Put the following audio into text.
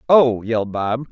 "Oh," yelled Bob.